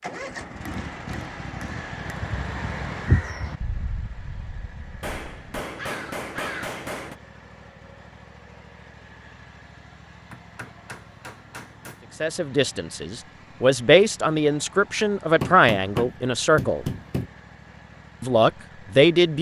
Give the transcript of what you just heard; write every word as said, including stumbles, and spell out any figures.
Successive distances was based on the inscription of a triangle in a circle. Luck, they did